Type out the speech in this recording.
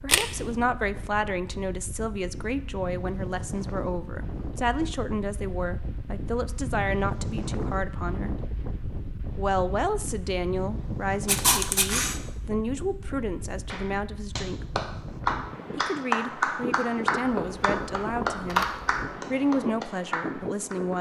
Perhaps it was not very flattering to notice Sylvia's great joy when her lessons were over, sadly shortened as they were, by Philip's desire not to be too hard upon her. "Well, well," said Daniel, rising to take leave, with unusual prudence as to the amount of his drink. He could read, or he could understand what was read aloud to him. Reading was no pleasure, but listening was.